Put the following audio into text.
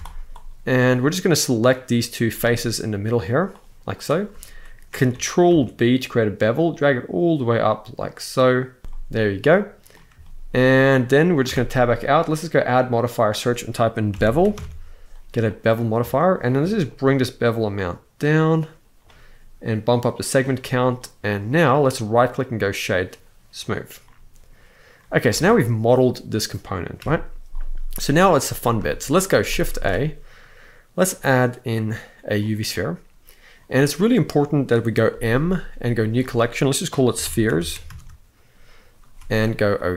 And we're just going to select these two faces in the middle here, like so. Control B to create a bevel, drag it all the way up like so. There you go. And then we're just going to tab back out. Let's just go add modifier search and type in bevel. Get a bevel modifier. And then let's just bring this bevel amount down and bump up the segment count. And now let's right click and go shade smooth. Okay, so now we've modeled this component, right? So now it's the fun bit. So let's go Shift A. Let's add in a UV sphere. And it's really important that we go M and go new collection. Let's just call it spheres and go